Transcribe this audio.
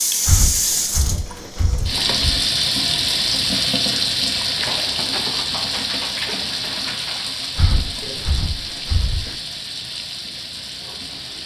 (no speech)